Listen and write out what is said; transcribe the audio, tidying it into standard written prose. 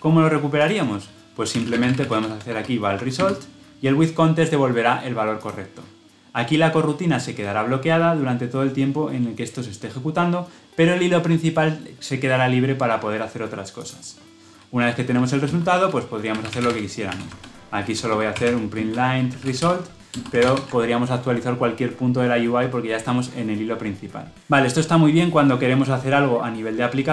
¿Cómo lo recuperaríamos? Pues simplemente podemos hacer aquí val result y el withContest devolverá el valor correcto. Aquí la corrutina se quedará bloqueada durante todo el tiempo en el que esto se esté ejecutando, pero el hilo principal se quedará libre para poder hacer otras cosas. Una vez que tenemos el resultado, pues podríamos hacer lo que quisiéramos. Aquí solo voy a hacer un printLine result, pero podríamos actualizar cualquier punto de la UI porque ya estamos en el hilo principal. Vale, esto está muy bien cuando queremos hacer algo a nivel de aplicación,